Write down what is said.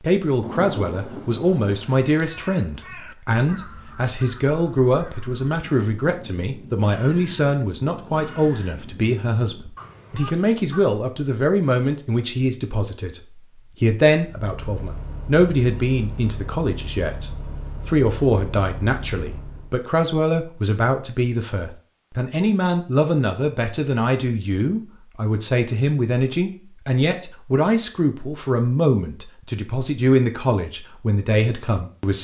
Gabriel Crasweller was almost my dearest friend, and as his girl grew up it was a matter of regret to me that my only son was not quite old enough to be her husband. But he can make his will up to the very moment in which he is deposited. He had then about 12 months. Nobody had been into the college as yet. 3 or 4 had died naturally, but Crasweller was about to be the first. "Can any man love another better than I do you?" I would say to him with energy. "And yet would I scruple for a moment to deposit you in the college when the day had come?" He was